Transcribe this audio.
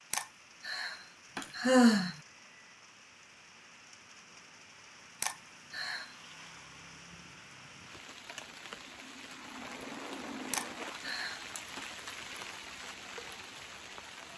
(no speech)